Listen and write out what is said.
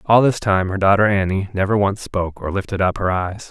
All this time, her daughter Annie never once spoke or lifted up her eyes.